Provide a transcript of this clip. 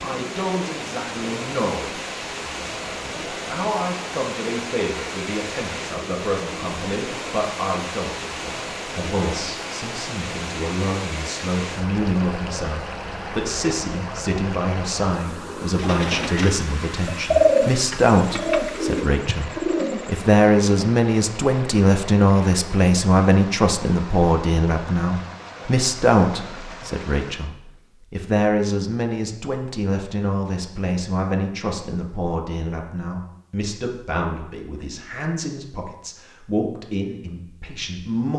I don't exactly know how I've come to be favored with the attendance of the present company, but I don't. At once, saw something to alarm the slow communing of himself, but Sissy, sitting by her side, was obliged to listen with attention. "Miss Stout," said Rachel, "if there is as many as 20 left in all this place who have any trust in the poor dear lad now." "Miss Stout," said Rachel, "if there is as many as 20 left in all this place who have any trust in the poor dear lad now." Mr. Bounderby, with his hands in his pockets, walked in impatient